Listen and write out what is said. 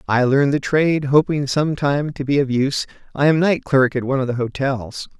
I learned the trade, hoping sometime to be of use. I am night clerk at one of the hotels.